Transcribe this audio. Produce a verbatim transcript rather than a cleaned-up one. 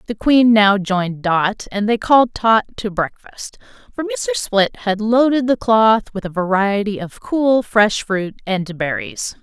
The Queen now joined Dot, and they called Tot to breakfast, for Mister Split had loaded the cloth with a variety of cool, fresh fruit and berries.